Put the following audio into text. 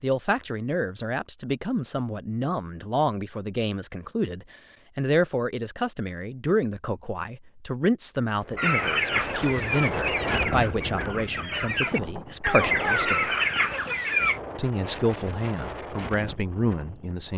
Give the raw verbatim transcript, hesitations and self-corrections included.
The olfactory nerves are apt to become somewhat numbed long before the game is concluded, and therefore it is customary, during the kokwai, to rinse the mouth at intervals with pure vinegar, by which operation sensitivity is partially restored. And skillful hand for grasping ruin in the same